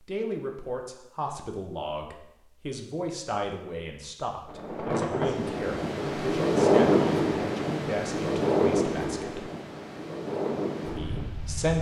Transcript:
Daily report, hospital log. His voice died away and stopped as a real character visually stepped off the edge of the desk into the wastebasket.